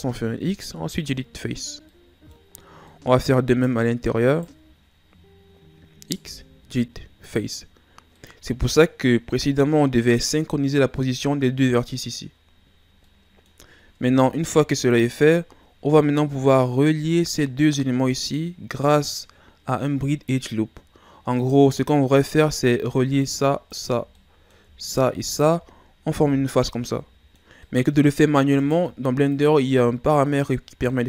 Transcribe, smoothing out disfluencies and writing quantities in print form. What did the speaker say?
On va faire un X, ensuite delete face. On va faire de même à l'intérieur. X, delete face. C'est pour ça que précédemment on devait synchroniser la position des deux vertices ici. Maintenant, une fois que cela est fait, on va maintenant pouvoir relier ces deux éléments ici grâce à un Breathe Edge Loop. En gros, ce qu'on devrait faire, c'est relier ça, ça, ça et ça. On forme une face comme ça. Mais que de le faire manuellement, dans Blender, il y a un paramètre qui permet de